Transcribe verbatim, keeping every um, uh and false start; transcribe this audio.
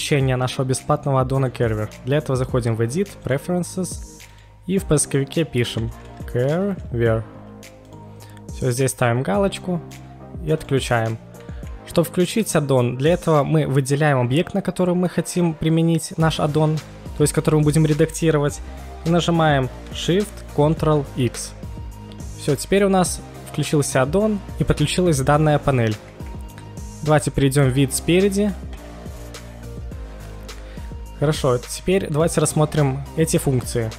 Получение нашего бесплатного аддона Carver. Для этого заходим в Edit, Preferences и в поисковике пишем Carver. Все, здесь ставим галочку и отключаем. Чтобы включить аддон, для этого мы выделяем объект, на который мы хотим применить наш аддон, то есть который мы будем редактировать, и нажимаем Shift контрол икс. Все, теперь у нас включился аддон и подключилась данная панель. Давайте перейдем в вид спереди. Хорошо, теперь давайте рассмотрим эти функции.